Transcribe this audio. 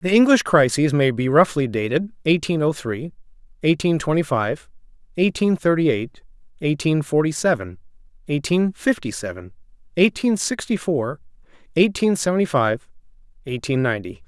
The English crises may be roughly dated 1803, 1825, 1838, 1847, 1857, 1864, 1875, 1890.